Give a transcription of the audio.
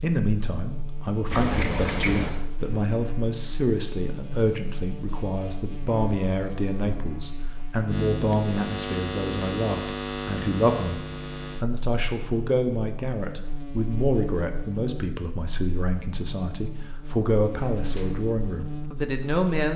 In the meantime, I will frankly request you that my health most seriously and urgently requires the balmy air of dear Naples, and the more balmy atmosphere of those I love, and who love me, and that I shall forego my garret with more regret than most people of my silly rank in society forego a palace or a drawing room. That in no man's